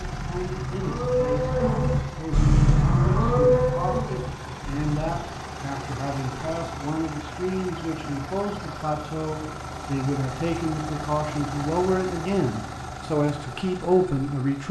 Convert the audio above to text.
And after having passed one of the streams which enclosed the plateau, they would have taken the precaution to lower it again so as to keep open a retreat.